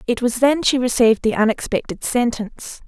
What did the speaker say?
It was then she received the unexpected sentence.